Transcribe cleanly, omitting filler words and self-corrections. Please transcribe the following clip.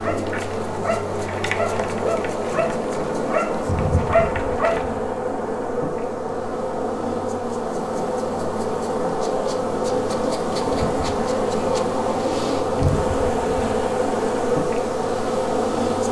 (no speech)